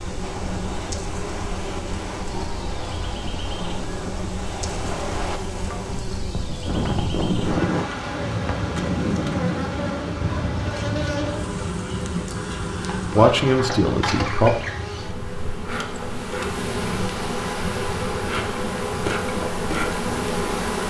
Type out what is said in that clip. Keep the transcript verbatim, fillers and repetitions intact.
Watching him steal as he popped.